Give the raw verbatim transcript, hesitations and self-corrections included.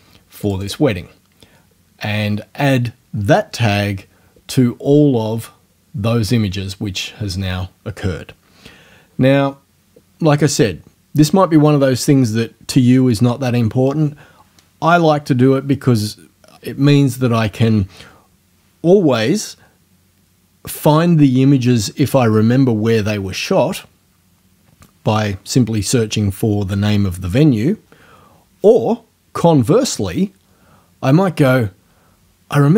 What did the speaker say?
for this wedding, and add that tag to all of those images which has now occurred. Now, like I said, this might be one of those things that to you is not that important. I like to do it because it means that I can always find the images if I remember where they were shot by simply searching for the name of the venue, or conversely, I might go, I remember